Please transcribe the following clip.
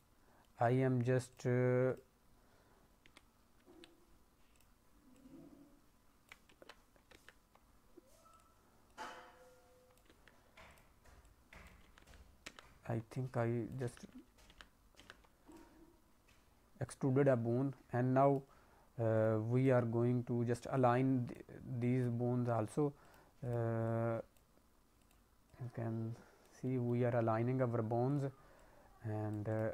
I am just I think I just extruded a bone, and now we are going to just align these bones also. You can see we are aligning our bones, and